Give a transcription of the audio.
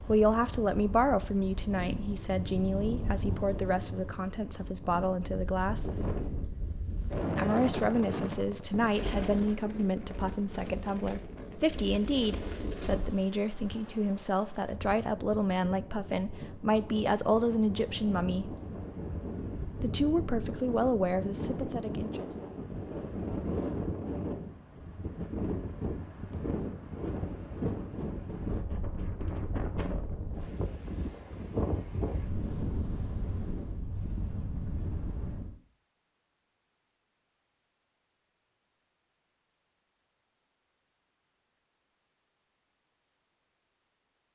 "Well, you'll have to let me borrow from you tonight," he said genially, as he poured the rest of the contents of his bottle into the glass. Amorous reminiscences tonight had been the accompaniment to Puffin's second tumbler. "50, indeed!" said the Major, thinking to himself that a dried-up little man like Puffin might be as old as an Egyptian mummy. The two were perfectly well aware of the sympathetic interest